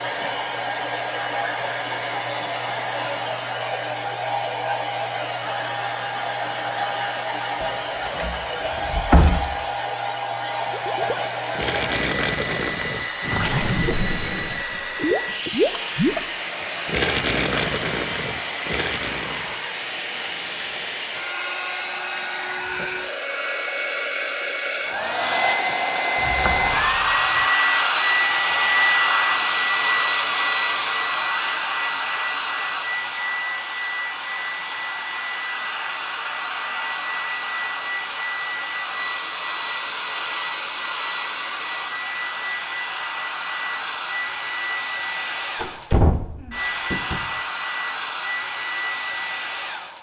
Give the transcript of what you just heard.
(no speech)